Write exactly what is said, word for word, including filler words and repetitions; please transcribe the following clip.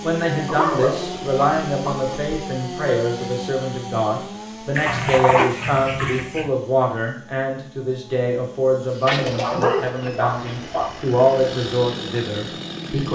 When they had done this, relying upon the faith and prayers of the servant of God, the next day it was found to be full of water, and to this day affords abundance of its heavenly bounty to all that resort thither.